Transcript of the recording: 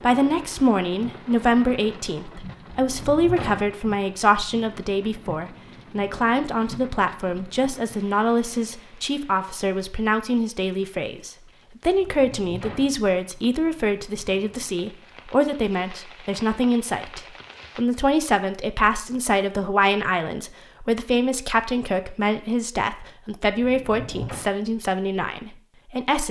By the next morning, November 18th, I was fully recovered from my exhaustion of the day before, and I climbed onto the platform just as the Nautilus's chief officer was pronouncing his daily phrase. It then occurred to me that these words either referred to the state of the sea, or that they meant, "There's nothing in sight." On the 27th, it passed in sight of the Hawaiian Islands, where the famous Captain Cook met his death on February 14, 1779. In essence,